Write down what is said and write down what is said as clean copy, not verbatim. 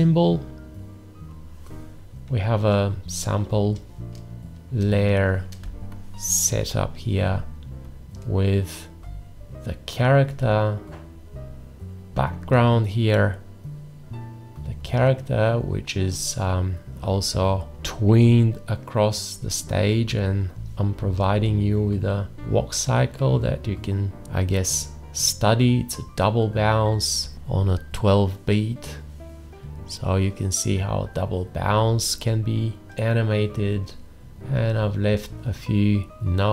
symbol. We have a sample layer set up here with the character background here, the character which is also twined across the stage, and I'm providing you with a walk cycle that you can, I guess, study. It's a double bounce on a 12 beat, so you can see how double bounce can be animated, and I've left a few notes